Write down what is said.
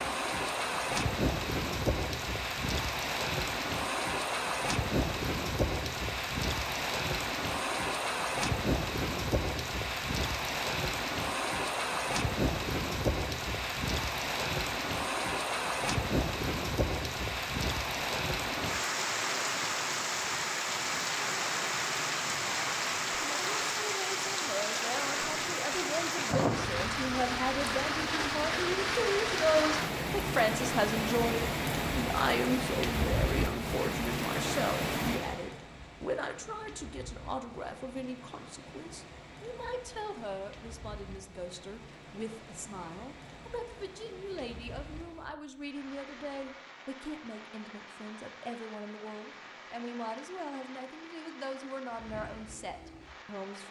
Who have had advantage in talking to those that Francis has enjoyed. And I am so very unfortunate myself, he added. When I try to get an autograph of any consequence, you might tell her, responded Miss Ghoster, with a smile, about the Virginia lady of whom I was reading the other day. We can't make intimate friends of everyone in the world, and we might as well have nothing to do with those who are not in our own set. Holmes